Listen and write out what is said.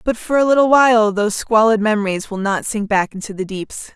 But for a little while, those squalid memories will not sink back into the deeps.